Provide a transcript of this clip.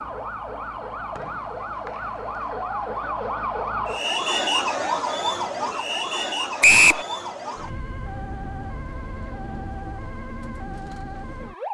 (no speech)